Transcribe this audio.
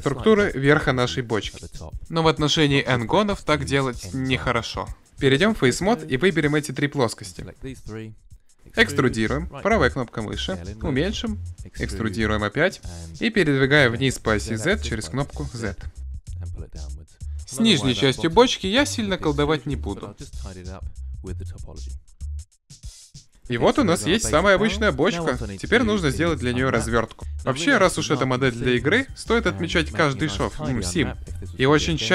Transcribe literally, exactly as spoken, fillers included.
структуры верха нашей бочки. Но в отношении энгонов так делать нехорошо. Перейдем в Face Mode и выберем эти три плоскости. Экструдируем, правая кнопка мыши, уменьшим, экструдируем опять и передвигаем вниз по оси Z через кнопку Z. С нижней частью бочки я сильно колдовать не буду. И вот у нас есть самая обычная бочка, теперь нужно сделать для нее развертку. Вообще, раз уж это модель для игры, стоит отмечать каждый шов, ну, сим, и очень тщательно